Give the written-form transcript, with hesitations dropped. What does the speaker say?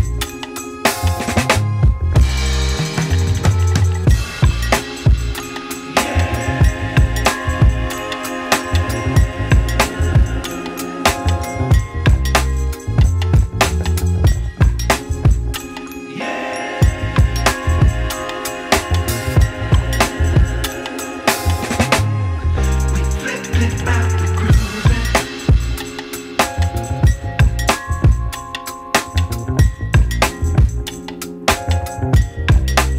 (no speech)